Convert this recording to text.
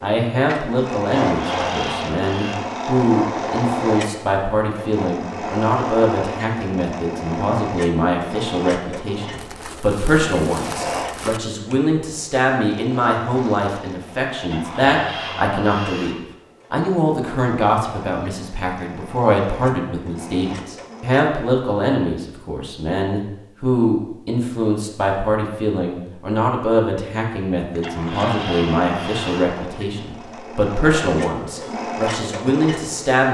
I have liberal enemies, of course, men who, influenced by party feeling, are not above attacking methods and possibly my official reputation, but personal ones, such as willing to stab me in my home life and affections, that I cannot believe. I knew all the current gossip about Mrs. Packard before I had parted with Miss Davies. I have political enemies, of course, men who, influenced by party feeling, are not above attacking methods and possibly my official reputation, but personal ones, such as willing to stab